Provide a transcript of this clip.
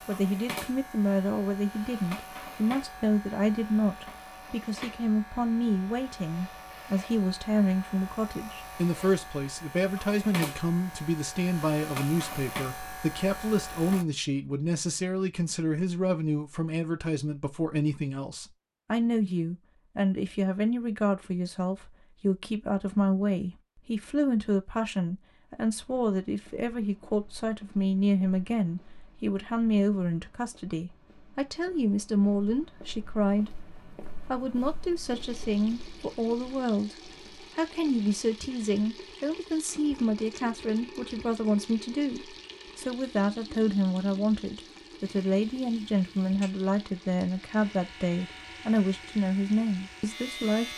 Whether he did commit the murder or whether he didn't, you must know that I did not, because he came upon me waiting as he was tearing from the cottage. In the first place, if advertisement had come to be the standby of a newspaper, the capitalist owning the sheet would necessarily consider his revenue from advertisement before anything else. I know you, and if you have any regard for yourself, you'll keep out of my way. He flew into a passion, and swore that if ever he caught sight of me near him again, he would hand me over into custody. I tell you, Mr. Morland, she cried, I would not do such a thing for all the world. How can you be so teasing? Only conceive, my dear Catherine, what your brother wants me to do. So with that I told him what I wanted, that a lady and a gentleman had alighted there in a cab that day, and I wished to know his name. Is this life